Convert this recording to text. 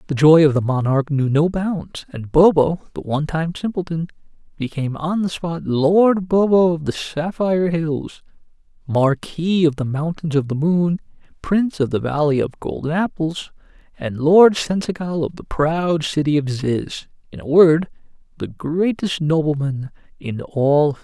The joy of the monarch knew no bounds, and Bobo, the one-time simpleton, became on the spot Lord Bobo of the Sapphire Hills, Marquis of the Mountains of the Moon, Prince of the Valley of Golden Apples, and Lord Sensical of the proud city of Ziz. In a word, the greatest nobleman in all